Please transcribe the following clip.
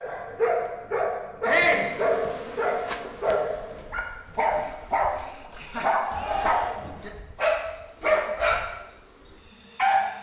Hey!